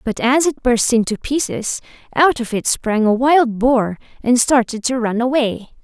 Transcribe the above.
But as it burst into pieces, out of it sprang a wild boar and started to run away.